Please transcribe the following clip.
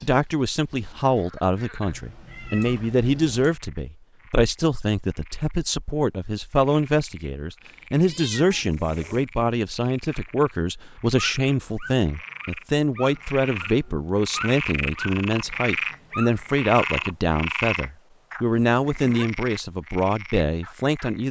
The doctor was simply howled out of the country, and maybe that he deserved to be, but I still think that the tepid support of his fellow investigators and his desertion by the great body of scientific workers was a shameful thing. A thin white thread of vapor rose slantingly to an immense height, and then frayed out like a down feather. We were now within the embrace of a broad bay, flanked on either